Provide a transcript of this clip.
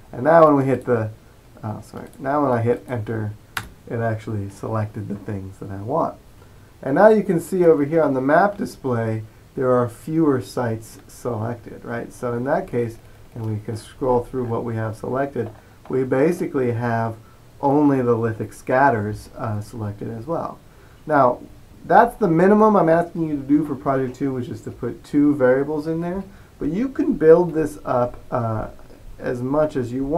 And now when we hit now when I hit enter, it actually selected the things that I want. And now you can see over here on the map display, there are fewer sites selected, right? So in that case, and we can scroll through what we have selected, we basically have only the lithic scatters selected as well. Now, that's the minimum I'm asking you to do for project 2, which is to put 2 variables in there. But you can build this up as much as you want.